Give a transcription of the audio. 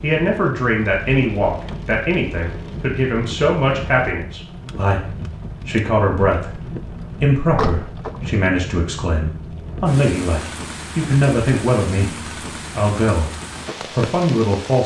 He had never dreamed that any walk, that anything, could give him so much happiness. She caught her breath. Improper, she managed to exclaim. Unladylike. You can never think well of me. I'll go. Her funny little false